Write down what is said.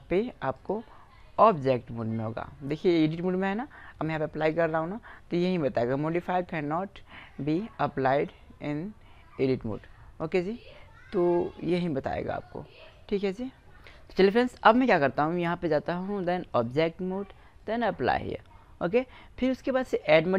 पे आपको object mode में होगा। देखिए एडिट मोड में है ना, अब मैं यहाँ पे अप्लाई कर रहा हूँ ना, तो यही बताएगा modifier can not be applied in edit mode. Okay जी, तो यही बताएगा आपको, ठीक है जी। तो चलिए फ्रेंड्स, अब मैं क्या करता हूँ, यहाँ पे जाता हूँ, then object mode, then apply है। ओके, फिर उसके बाद से ऐड